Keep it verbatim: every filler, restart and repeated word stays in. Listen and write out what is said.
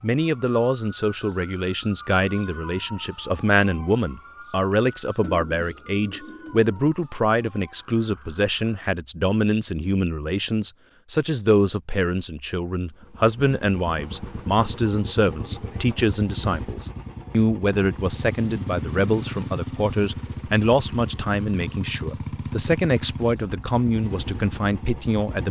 Many of the laws and social regulations guiding the relationships of man and woman are relics of a barbaric age where the brutal pride of an exclusive possession had its dominance in human relations, such as those of parents and children, husbands and wives, masters and servants, teachers and disciples. Knew whether it was seconded by the rebels from other quarters and lost much time in making sure. The second exploit of the Commune was to confine Pétion at the